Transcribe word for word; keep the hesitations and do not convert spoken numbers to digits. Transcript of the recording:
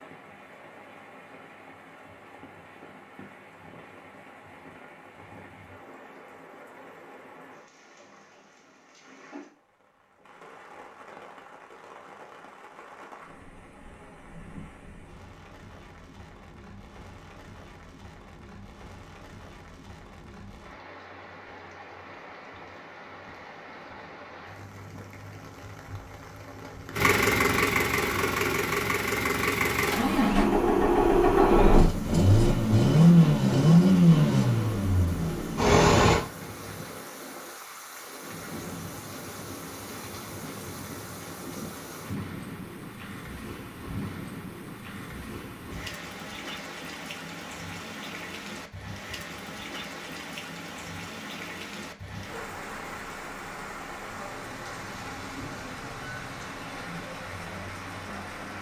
(no speech)